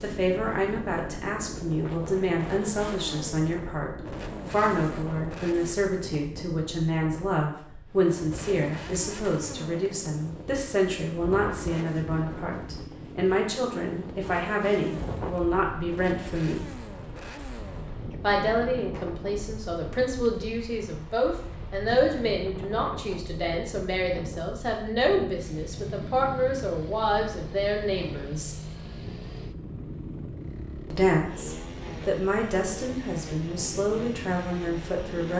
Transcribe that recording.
The favour I am about to ask from you will demand unselfishness on your part, far nobler than the servitude to which a man's love, when sincere, is supposed to reduce him. This century will not see another Bonaparte, and my children, if I have any, will not be rent from me." Fidelity and complaisance are the principal duties of both, and those men who do not choose to dance or marry themselves have no business with the partners or wives of their neighbours. Dance, that my destined husband was slowly travelling on foot through